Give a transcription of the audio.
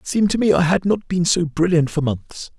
Seemed to me I had not been so brilliant for months.